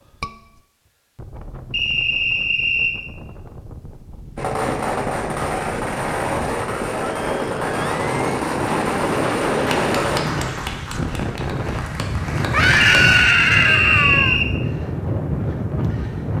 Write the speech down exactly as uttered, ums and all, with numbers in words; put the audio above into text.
(no speech)